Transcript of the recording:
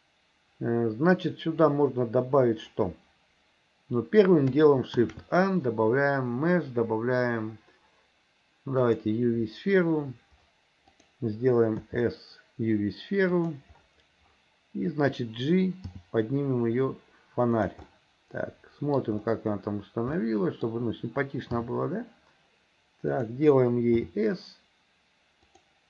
Значит, сюда можно добавить что? Но первым делом Shift-N, добавляем Mesh, добавляем, давайте UV-сферу, сделаем S UV-сферу, и значит G, поднимем ее в фонарь. Так, смотрим, как она там установилась, чтобы симпатично было, да? Так, делаем ей S,